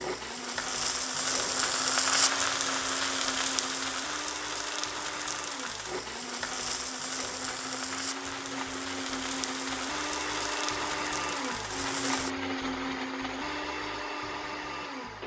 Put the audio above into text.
(no speech)